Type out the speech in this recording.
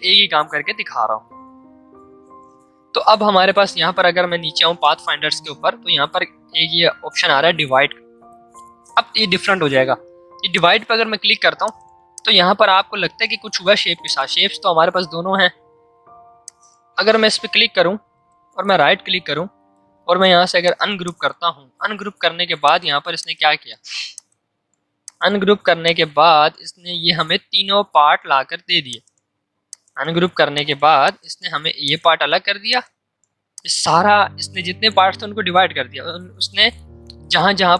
एक ही काम करके दिखा रहा हूँ। तो अब हमारे पास यहाँ पर अगर मैं नीचे आऊँ पाथ फाइंडर्स के ऊपर, तो यहाँ पर एक ये ऑप्शन आ रहा है डिवाइड। अब ये डिफरेंट हो जाएगा। ये डिवाइड पर अगर मैं क्लिक करता हूँ तो यहाँ पर आपको लगता है कि कुछ हुआ शेप के साथ। शेप्स तो हमारे पास दोनों हैं। अगर मैं इस पर क्लिक करूँ और मैं राइट क्लिक करूँ और मैं यहाँ से अगर अनग्रुप करता हूँ, अनग्रुप करने के बाद यहाँ पर इसने क्या किया, अनग्रुप करने के बाद इसने ये हमें तीनों पार्ट लाकर दे दिए। अनग्रुप करने के बाद इसने हमें ये पार्ट अलग कर दिया, सारा इसने जितने पार्ट थे उनको डिवाइड कर दिया। उसने जहाँ जहाँ